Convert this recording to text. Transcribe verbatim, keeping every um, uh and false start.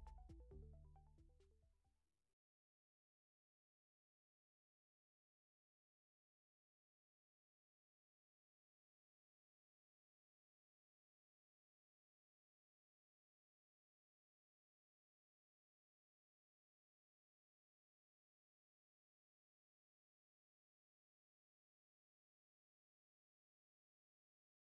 (no speech)